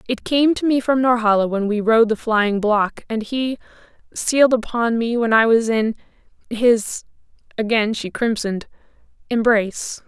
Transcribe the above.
It came to me from Norhala when we rode the flying block, and he sealed upon me when I was in his," again she crimsoned, "embrace."